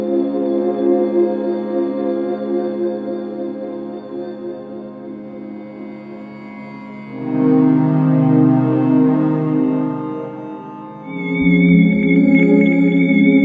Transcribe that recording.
(no speech)